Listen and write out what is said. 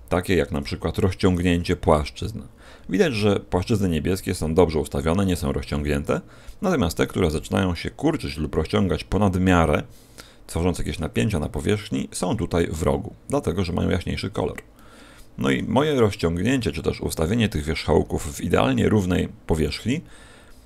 takie jak na przykład rozciągnięcie płaszczyzn. Widać, że płaszczyzny niebieskie są dobrze ustawione, nie są rozciągnięte, natomiast te, które zaczynają się kurczyć lub rozciągać ponad miarę, tworząc jakieś napięcia na powierzchni, są tutaj w rogu, dlatego że mają jaśniejszy kolor. No i moje rozciągnięcie, czy też ustawienie tych wierzchołków w idealnie równej powierzchni